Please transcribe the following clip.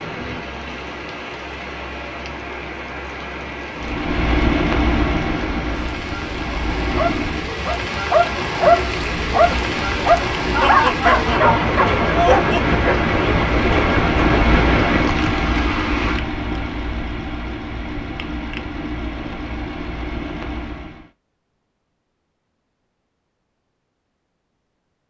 (no speech)